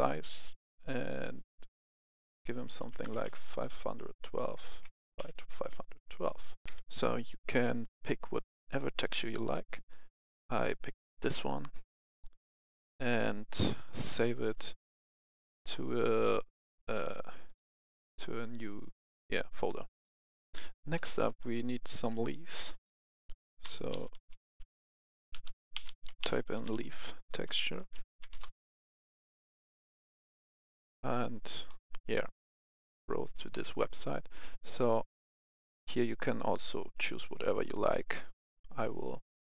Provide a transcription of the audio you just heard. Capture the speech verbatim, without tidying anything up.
size and give him something like five hundred twelve by five hundred twelve. So you can pick whatever texture you like. I picked this one and save it to a uh, to a new yeah folder. Next up, we need some leaves. So type in leaf texture, and yeah, roll to this website. So here you can also choose whatever you like. I will